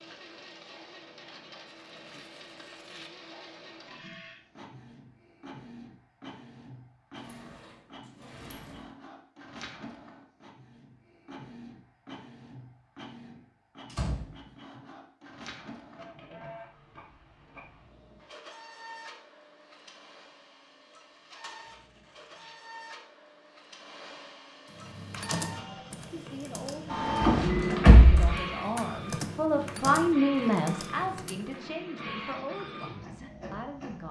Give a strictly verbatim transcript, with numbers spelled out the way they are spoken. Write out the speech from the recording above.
Full of fine new lamps asking to change me for old ones. Out of the